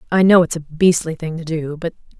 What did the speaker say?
I know it's a beastly thing to do, but